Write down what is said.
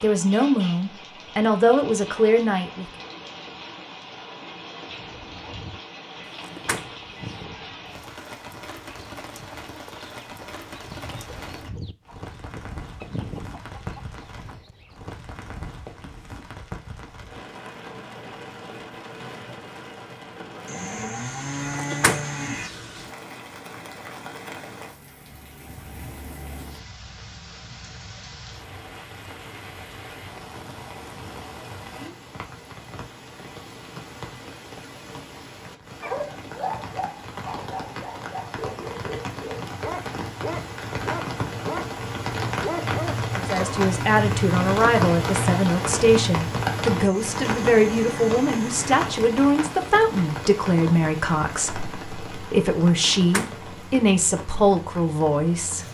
There was no moon, and although it was a clear night, to his attitude on arrival at the Seven Oaks station. "The ghost of the very beautiful woman whose statue adorns the fountain," declared Mary Cox. If it were she, in a sepulchral voice.